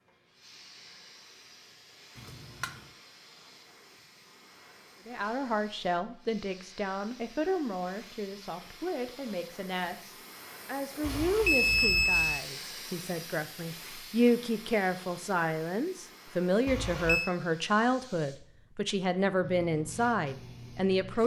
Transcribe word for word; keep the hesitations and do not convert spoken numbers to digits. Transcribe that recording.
The outer hard shell then digs down a foot or more to the soft wood and makes a nest. "As for you, Miss Pink Eyes," he said gruffly, "you keep careful silence." Familiar to her from her childhood, but she had never been inside, and the approach